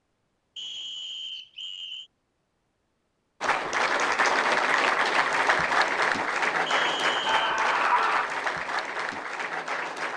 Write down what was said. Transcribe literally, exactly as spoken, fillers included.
(no speech)